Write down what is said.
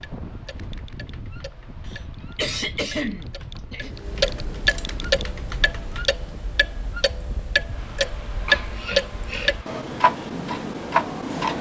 (no speech)